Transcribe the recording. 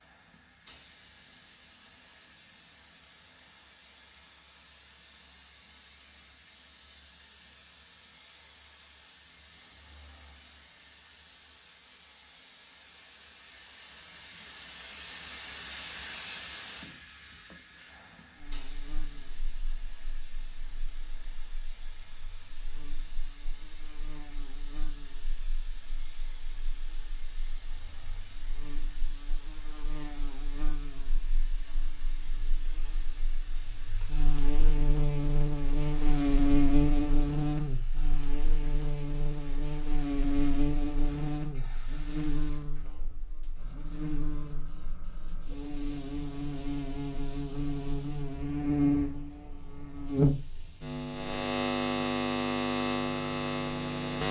(no speech)